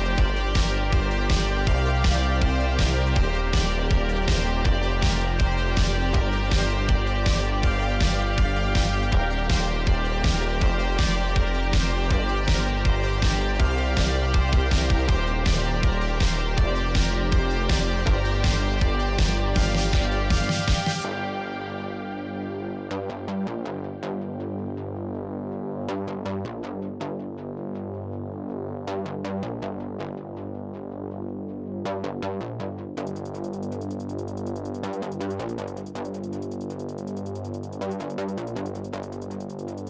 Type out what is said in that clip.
(no speech)